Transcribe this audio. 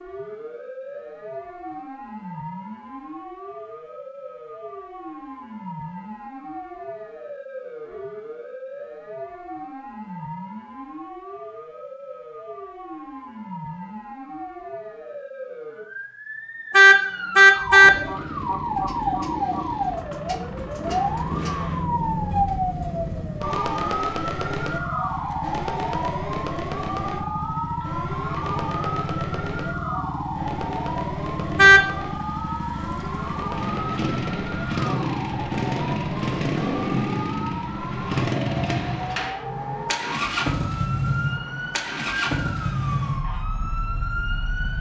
(no speech)